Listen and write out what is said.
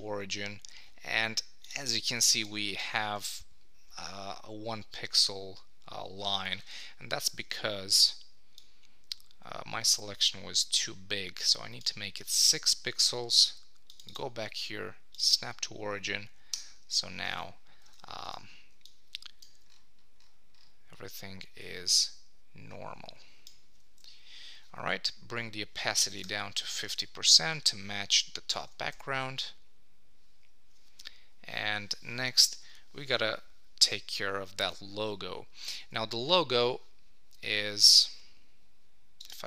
origin, and as you can see we have a 1 pixel line, and that's because my selection was too big, so I need to make it 6 pixels. Go back here, snap to origin. So now everything is normal. Alright, bring the opacity down to 50% to match the top background. And next we gotta take care of that logo. Now the logo is, if